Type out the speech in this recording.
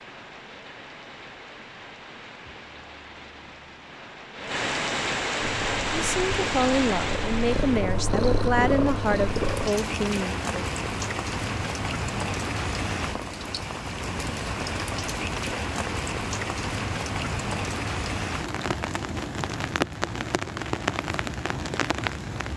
You seem to fall in love and make a marriage that will gladden the heart of old King Maker.